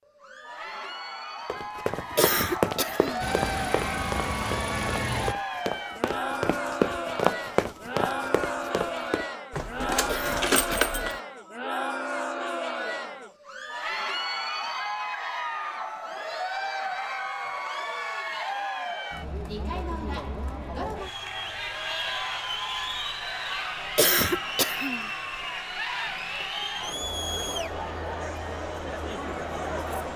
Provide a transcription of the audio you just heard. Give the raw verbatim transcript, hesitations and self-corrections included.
(no speech)